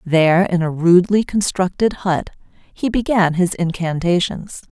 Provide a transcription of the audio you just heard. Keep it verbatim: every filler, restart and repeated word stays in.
There, in a rudely constructed hut, he began his incantations.